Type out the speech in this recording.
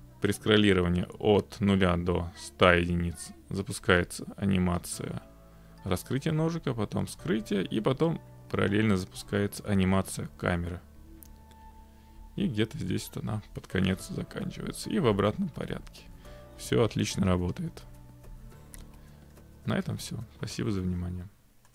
при скроллировании от 0 до 100 единиц запускается анимация раскрытия ножика, потом вскрытие, и потом параллельно запускается анимация камеры. И где-то здесь она под конец заканчивается. И в обратном порядке. Все отлично работает. На этом все. Спасибо за внимание.